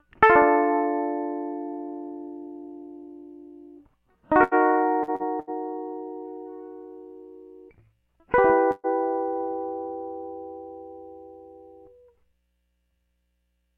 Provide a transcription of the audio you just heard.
(no speech)